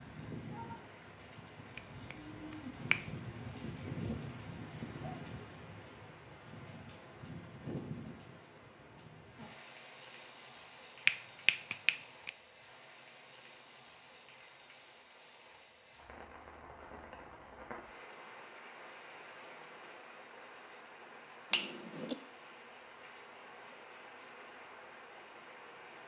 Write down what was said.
(no speech)